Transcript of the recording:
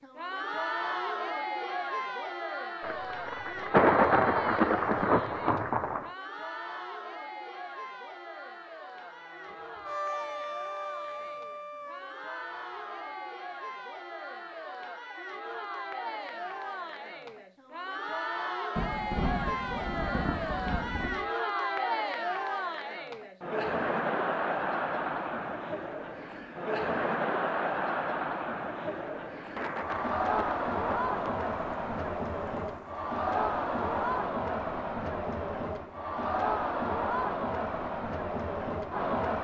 (no speech)